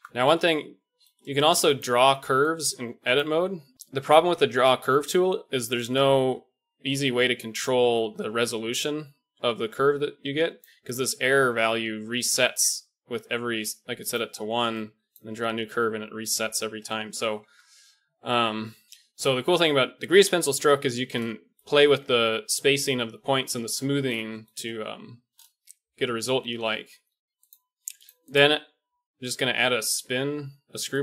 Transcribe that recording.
Now one thing, you can also draw curves in edit mode. The problem with the draw curve tool is there's no easy way to control the resolution of the curve that you get, because this error value resets with every, I could set it to 1 and then draw a new curve and it resets every time. So so the cool thing about the grease pencil stroke is you can play with the spacing of the points and the smoothing to get a result you like. Then I'm just going to add a spin, a screw